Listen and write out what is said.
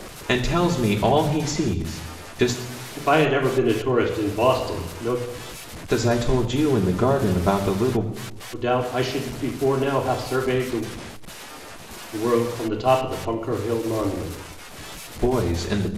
and tells me all he sees. Just... If I had ever been a tourist in Boston, no... As I told you in the garden about the little... No doubt I should before now have surveyed the world from the top of the Bunker Hill Monument. Boys and the